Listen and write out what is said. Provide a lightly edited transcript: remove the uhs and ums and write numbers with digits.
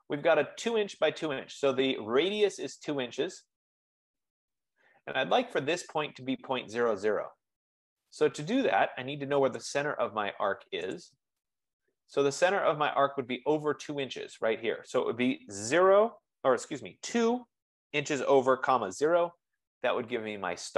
we've got a 2 inch by 2 inch. So the radius is 2 inches. And I'd like for this point to be 0.00. So to do that, I need to know where the center of my arc is. So the center of my arc would be over 2 inches right here. So it would be 2 inches over, comma 0. That would give me my start.